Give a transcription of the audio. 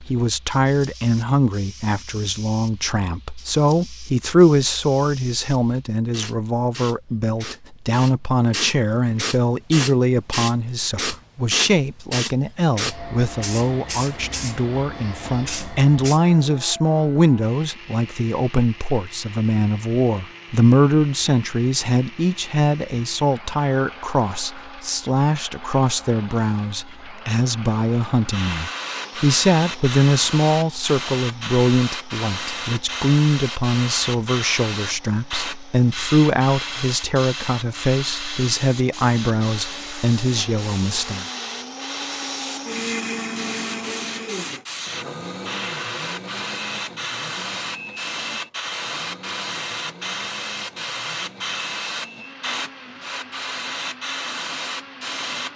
He was tired and hungry after his long tramp, so he threw his sword, his helmet, and his revolver belt down upon a chair and fell eagerly upon his supper. It was shaped like an L, with a low arched door in front and lines of small windows like the open ports of a man of war. The murdered sentries had each had a saltire cross slashed across their brows as by a hunting knife. He sat within a small circle of brilliant light which gleamed upon his silver shoulder straps, and threw out his terracotta face, his heavy eyebrows, and his yellow mustache.